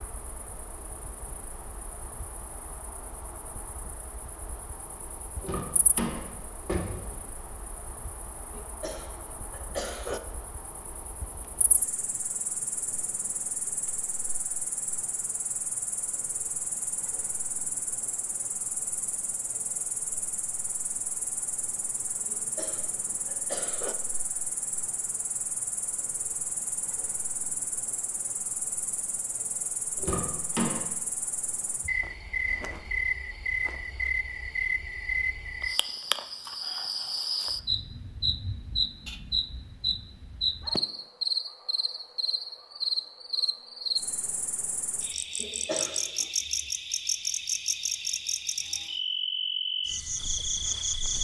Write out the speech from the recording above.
(no speech)